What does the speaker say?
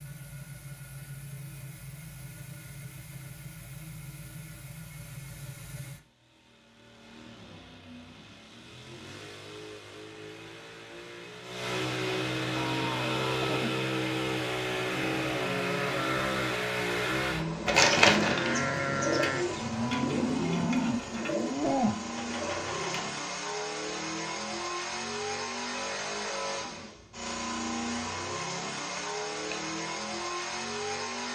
(no speech)